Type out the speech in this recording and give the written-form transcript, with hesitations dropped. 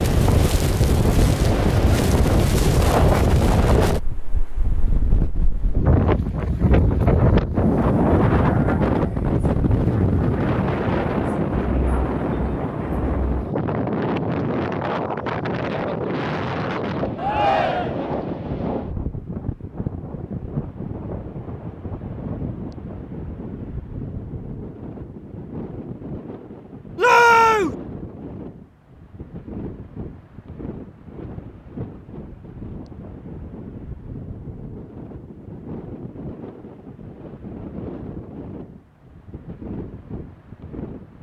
(no speech)